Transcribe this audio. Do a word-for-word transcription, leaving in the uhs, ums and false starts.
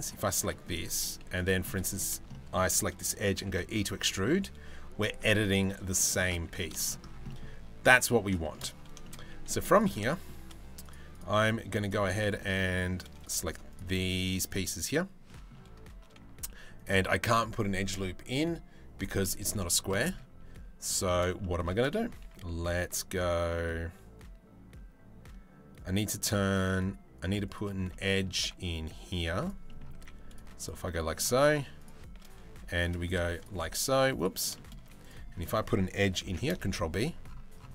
if I select this, and then for instance, I select this edge and go E to extrude, we're editing the same piece. That's what we want. So from here, I'm going to go ahead and select these pieces here. And I can't put an edge loop in because it's not a square. So what am I going to do? Let's go. I need to turn, I need to put an edge in here. So if I go like so, and we go like so, whoops. And if I put an edge in here, Control B,